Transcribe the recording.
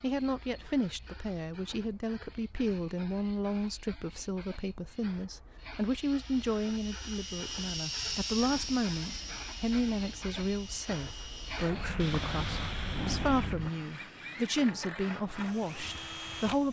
He had not yet finished the pear, which he had delicately peeled in one long strip of silver paper thinness, and which he was enjoying in a deliberate manner. At the last moment, Henry Lennox's real self broke through the crust. It was far from new. The chintz had been often washed. The whole